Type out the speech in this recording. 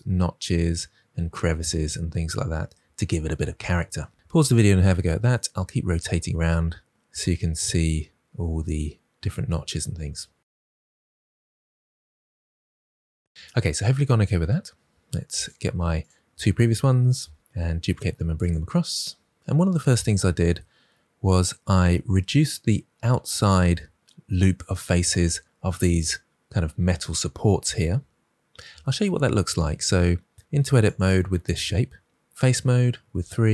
notches and crevices and things like that to give it a bit of character. Pause the video and have a go at that. I'll keep rotating around so you can see all the different notches and things. Okay, so hopefully gone okay with that. Let's get my 2 previous ones and duplicate them and bring them across. And one of the first things I did was I reduced the outside loop of faces of these kind of metal supports here. I'll show you what that looks like. So into edit mode with this shape, face mode with 3,